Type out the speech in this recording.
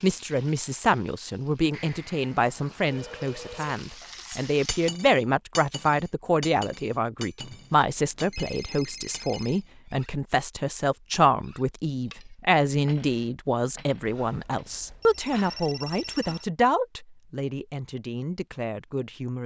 Mr. and Mrs. Samuelson were being entertained by some friends close at hand, and they appeared very much gratified at the cordiality of our greeting. My sister played hostess for me, and confessed herself charmed with Eve, as indeed was everyone else. "We'll turn up all right, without a doubt," Lady Enterdean declared good-humouredly.